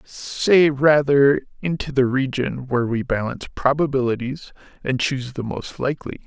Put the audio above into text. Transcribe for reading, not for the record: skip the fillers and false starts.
say rather into the region where we balance probabilities and choose the most likely.